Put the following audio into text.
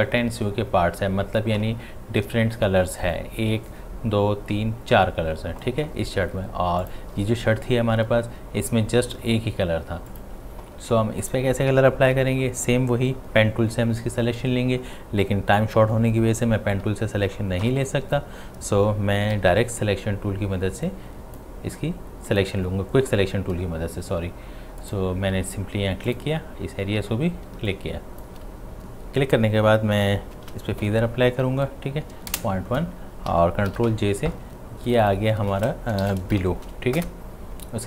Cut and स्यू के parts है, मतलब यानी डिफरेंट कलर्स है, 1 2 3 4 कलर्स हैं, ठीक है, इस शर्ट में। और ये जो शर्ट थी हमारे पास, इसमें जस्ट एक ही कलर था। सो हम इस पर कैसे कलर अप्लाई करेंगे, सेम वही पेन टूल से हम इसकी सिलेक्शन लेंगे, लेकिन टाइम शॉर्ट होने की वजह से मैं पेन टूल से सिलेक्शन नहीं ले सकता। सो मैं डायरेक्ट सिलेक्शन टूल की मदद से इसकी सिलेक्शन लूँगा, क्विक सिलेक्शन टूल की मदद से, सॉरी। सो मैंने सिंपली यहाँ क्लिक किया, इस एरिया को भी क्लिक किया। क्लिक करने के बाद मैं इस पर फीदर अप्लाई करूँगा, ठीक है, 0.1 और Ctrl J से ये आ गया हमारा बिलो, ठीक है।